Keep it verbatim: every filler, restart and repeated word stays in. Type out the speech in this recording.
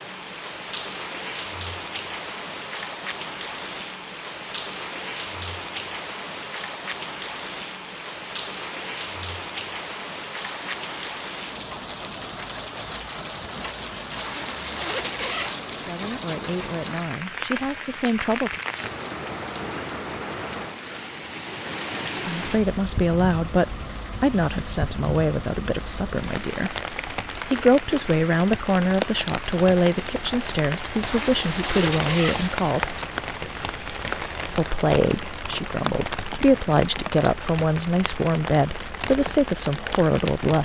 seven or at eight or at nine, she has the same trouble. I'm afraid it must be allowed, but I'd not have sent him away without a bit of supper, my dear. He groped his way round the corner of the shop to where lay the kitchen stairs, whose position he pretty well knew, and called. "For plague," she grumbled, "to be obliged to get up from one's nice warm bed, for the sake of some horrid old lush.